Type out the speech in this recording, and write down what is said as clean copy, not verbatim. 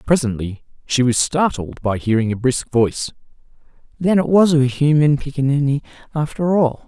Presently, she was startled by hearing a brisk voice. "Then it was a human pickaninny after all."